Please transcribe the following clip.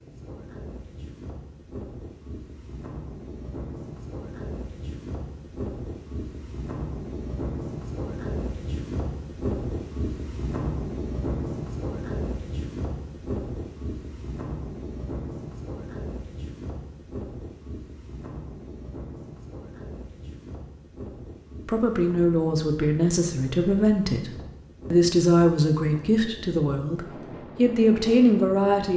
Probably no laws would be necessary to prevent it. This desire was a great gift to the world, yet the obtaining variety